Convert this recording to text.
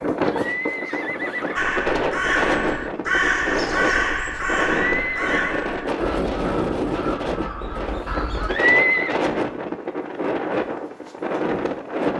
(no speech)